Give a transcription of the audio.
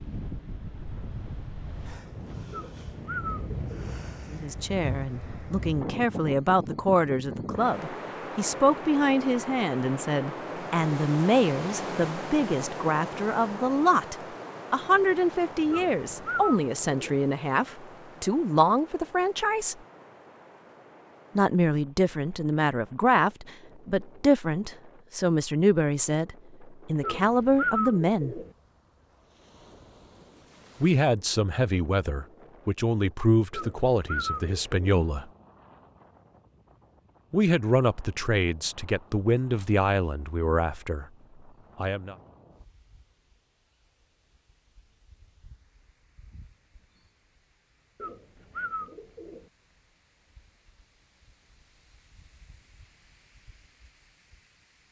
In his chair and looking carefully about the corridors of the club, he spoke behind his hand and said, "And the mayor's the biggest grafter of the lot. 150 years, only a century and a half. Too long for the franchise?" Not merely different in the matter of graft, but different, so Mr. Newberry said, in the caliber of the men. We had some heavy weather, which only proved the qualities of the Hispaniola. We had run up the trades to get the wind of the island we were after. I am not...